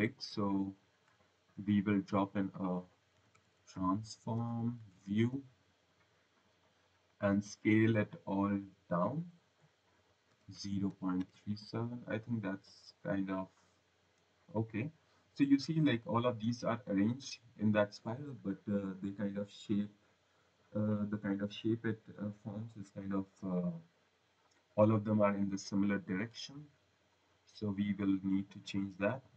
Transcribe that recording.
So we will drop in a transform view and scale it all down 0.37. I think that's kind of okay. So you see, like, all of these are arranged in that spiral, but they kind of shape, the kind of shape it forms is kind of, all of them are in the similar direction. So we will need to change that.